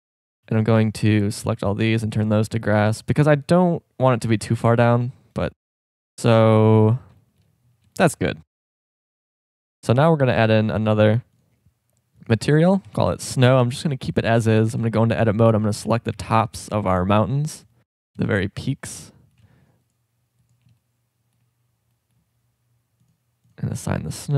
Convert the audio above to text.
And I'm going to select all these and turn those to grass because I don't want it to be too far down, but so that's good. So now we're going to add in another material, call it snow. I'm just going to keep it as is. I'm going to go into edit mode. I'm going to select the tops of our mountains, the very peaks, and assign the snow.